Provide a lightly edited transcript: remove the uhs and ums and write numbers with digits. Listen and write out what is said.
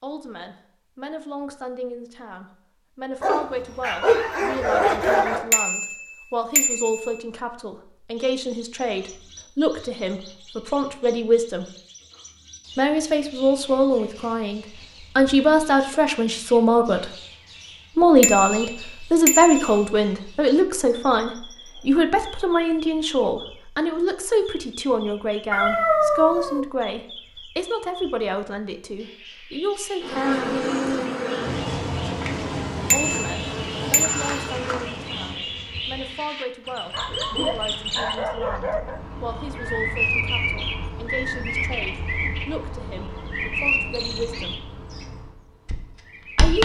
Older men of long standing in the town, men of far greater wealth, realised in having to land, while his was all floating capital, engaged in his trade, looked to him for prompt, ready wisdom. Mary's face was all swollen with crying, and she burst out afresh when she saw Margaret. "Molly, darling, there's a very cold wind, though it looks so fine. You had better put on my Indian shawl, and it would look so pretty too on your grey gown, scarlet and grey. It's not everybody I would lend it to. You're so caring." Older men of long standing in the town, men of far greater wealth, realised in having to land, while his was all floating capital, engaged in his trade, looked to him for prompt, ready wisdom. "Are you